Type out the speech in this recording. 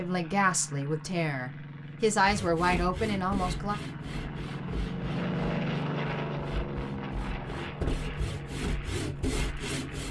like ghastly with terror. His eyes were wide open and almost glass.